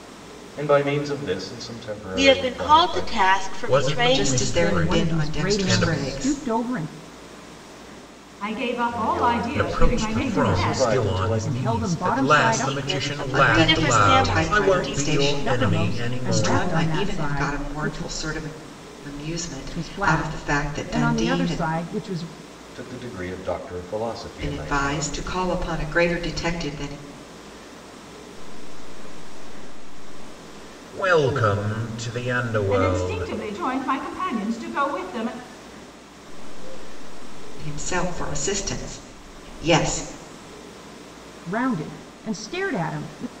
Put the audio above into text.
And by means of this and some temporary... We have been called to task for betraying... Just as there had been on Dexter's Briggs. Stooped over and... I gave up all idea of giving my name to that. Still on. At last the magician laughed aloud. I won't be your enemy anymore. I even got a mournful sort of amusement out of the fact that Dundee had took the degree of Doctor of Philosophy been advised to call upon a greater detective than... Welcome to the underworld. And instinctively joined my companions to go with them. Himself for assistance. Yes. Rounded and stared at him with